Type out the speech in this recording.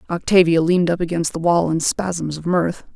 Octavia leaned up against the wall in spasms of mirth.